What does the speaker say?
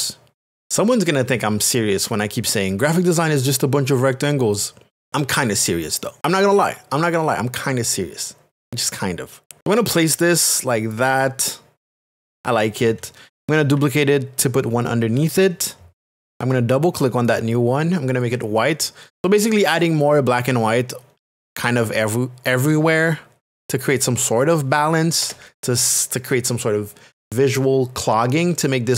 Someone's gonna think I'm serious when I keep saying graphic design is just a bunch of rectangles. I'm kind of serious though. I'm not gonna lie. I'm kind of serious. Just kind of. I'm gonna place this like that. I like it. I'm gonna duplicate it to put one underneath it. I'm gonna double click on that new one. I'm gonna make it white. So basically adding more black and white kind of everywhere to create some sort of balance, to create some sort of visual clogging to make this